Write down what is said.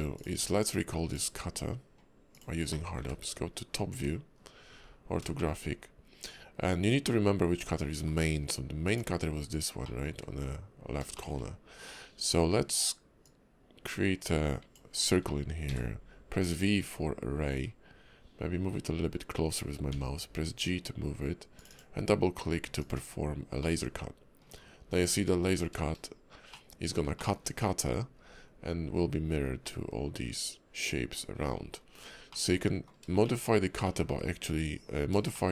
is let's recall this cutter by using hardOps. Go to top view, orthographic, and you need to remember which cutter is main. So the main cutter was this one, right, on the left corner. So let's create a circle in here, press V for array, maybe move it a little bit closer with my mouse, press G to move it, and double click to perform a laser cut. Now you see the laser cut is gonna cut the cutter and will be mirrored to all these shapes around. So you can modify the cutter by actually modify